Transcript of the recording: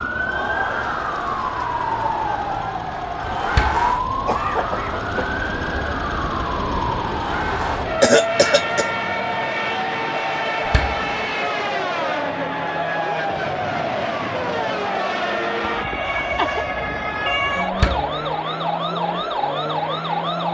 (no speech)